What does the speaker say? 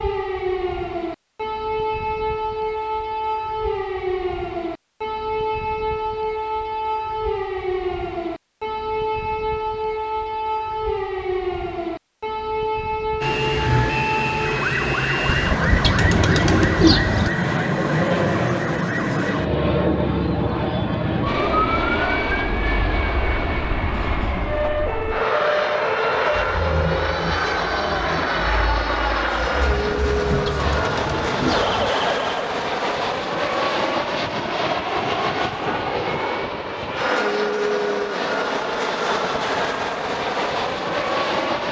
(no speech)